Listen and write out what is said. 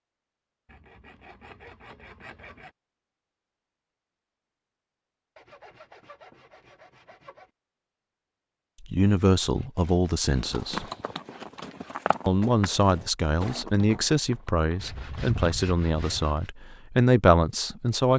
Universal of all the senses. On one side the scales and the excessive praise, and place it on the other side, and they balance, and so I